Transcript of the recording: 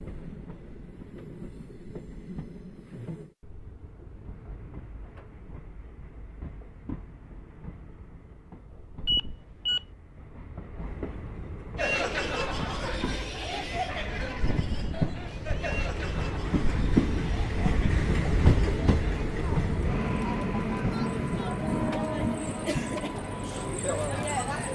(no speech)